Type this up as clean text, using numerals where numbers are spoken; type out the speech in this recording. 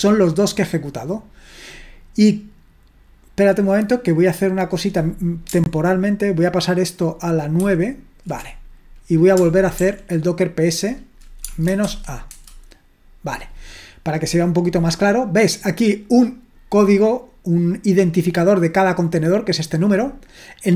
son los dos que he ejecutado. Y espérate un momento que voy a hacer una cosita temporalmente, voy a pasar esto a la 9, vale, y voy a volver a hacer el docker ps -a, vale, para que se vea un poquito más claro. ¿Ves? Aquí un código, un identificador de cada contenedor, que es este número. El